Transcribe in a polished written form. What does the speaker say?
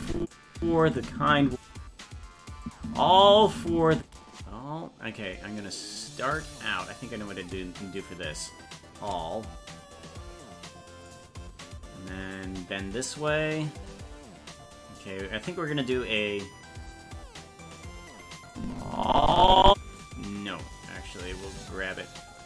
for the kind... All for the... Oh, okay, I'm gonna start out. I think I know what I can do for this. All. And then bend this way. Okay, I think we're gonna do a... All... No, actually, we'll grab it